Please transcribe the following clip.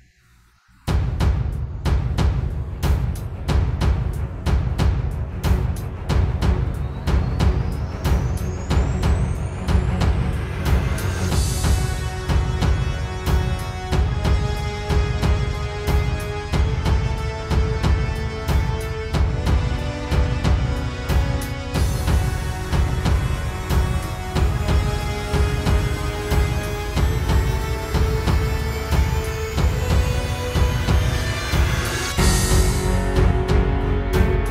(no speech)